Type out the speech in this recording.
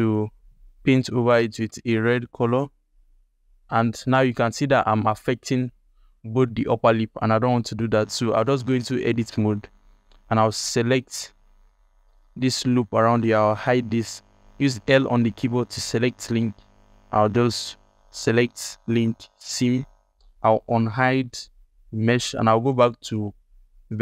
to paint over it with a red color. And now you can see that I'm affecting both the upper lip, and I don't want to do that. So I'll just go into edit mode and I'll select this loop around here. I'll hide this. Use L on the keyboard to select link. I'll just select link seam. I'll unhide mesh and I'll go back to